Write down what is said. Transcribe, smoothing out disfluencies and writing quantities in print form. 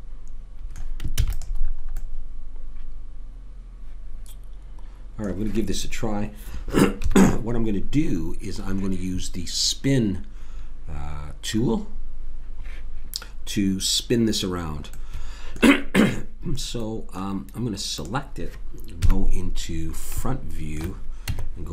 All right, I'm going to give this a try. What I'm going to do is I'm going to use the spin tool to spin this around. So I'm going to select it, go into front view, and go